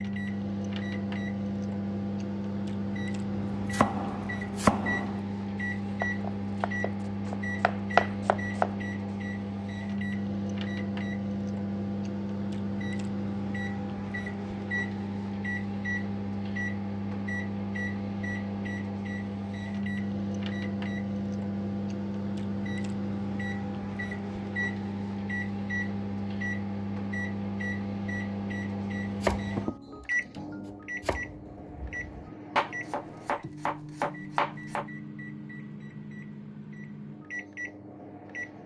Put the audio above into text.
(no speech)